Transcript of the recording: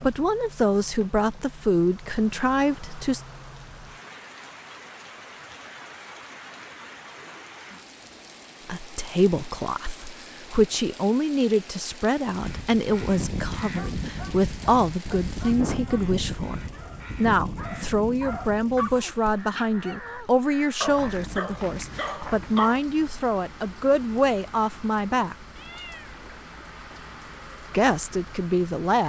But one of those who brought the food contrived to a tablecloth, which he only needed to spread out, and it was covered with all the good things he could wish for. "Now throw your bramble bush rod behind you, over your shoulder," said the horse, "but mind you throw it a good way off my back." Guessed it could be the lad.